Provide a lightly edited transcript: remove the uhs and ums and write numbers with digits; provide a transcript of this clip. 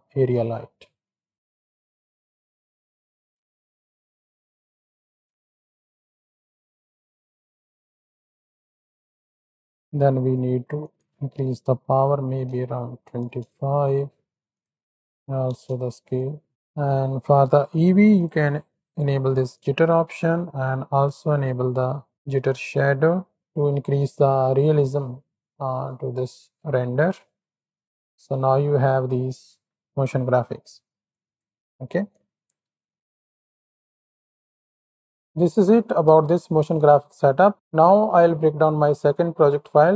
area light. Then we need to increase the power, maybe around 25, also the scale. And for the EV, you can enable this jitter option and also enable the jitter shadow to increase the realism to this render. So now you have these motion graphics. Okay, this is it about this motion graphics setup. Now I'll break down my second project file.